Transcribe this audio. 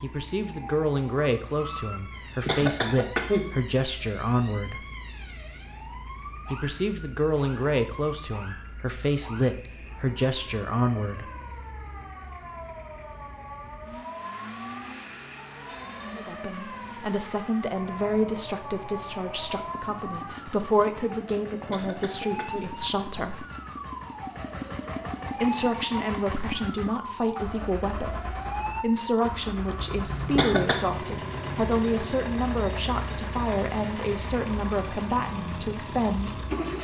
He perceived the girl in gray close to him, her face lit, her gesture onward. He perceived the girl in gray close to him, her face lit, her gesture onward. Weapons, and a second and very destructive discharge struck the company before it could regain the corner of the street to its shelter. Insurrection and repression do not fight with equal weapons. Insurrection, which is speedily exhausted, has only a certain number of shots to fire and a certain number of combatants to expend.